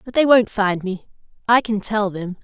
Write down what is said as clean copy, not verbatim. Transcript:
But they won't find me. I can tell them.